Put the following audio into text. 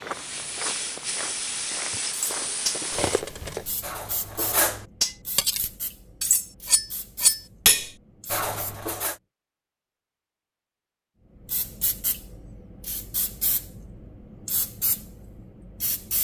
(no speech)